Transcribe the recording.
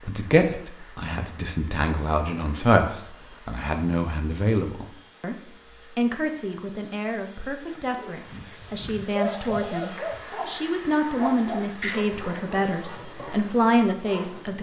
And to get it, I had to disentangle Algernon first, and I had no hand available. And curtsied with an air of perfect deference as she advanced toward him. She was not the woman to misbehave toward her betters and fly in the face of the